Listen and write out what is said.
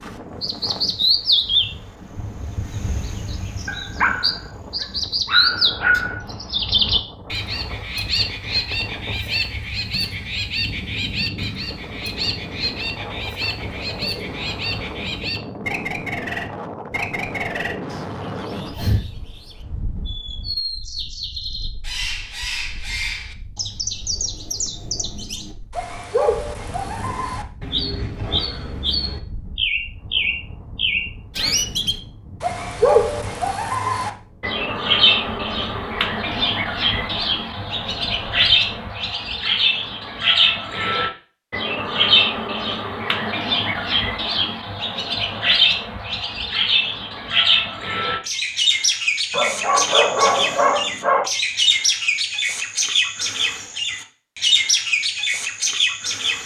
(no speech)